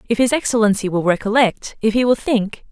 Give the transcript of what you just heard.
if His Excellency will recollect, if he will think,